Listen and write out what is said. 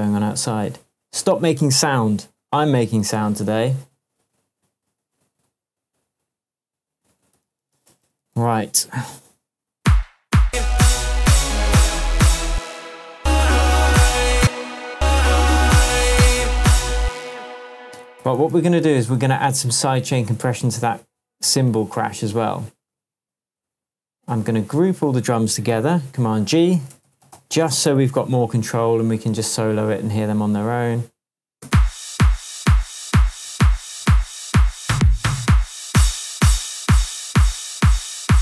going on outside. Stop making sound. I'm making sound today. Right. But what we're going to do is we're going to add some sidechain compression to that cymbal crash as well. I'm going to group all the drums together, Command G, just so we've got more control and we can just solo it and hear them on their own.